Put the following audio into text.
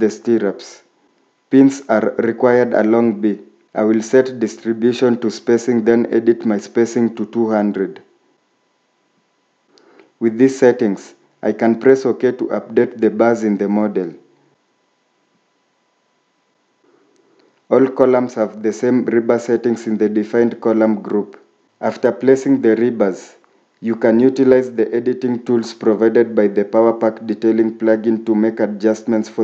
the stirrups. Pins are required along B. I will set distribution to spacing, then edit my spacing to 200. With these settings, I can press OK to update the bars in the model. All columns have the same rebar settings in the defined column group. After placing the rebars, you can utilize the editing tools provided by the PowerPack Detailing plugin to make adjustments for